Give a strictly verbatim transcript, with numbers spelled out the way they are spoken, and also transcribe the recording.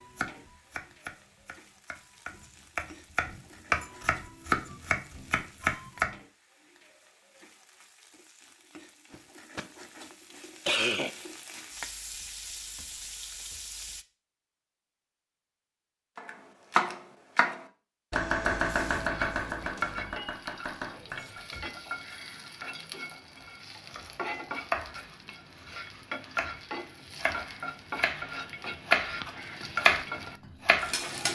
(no speech)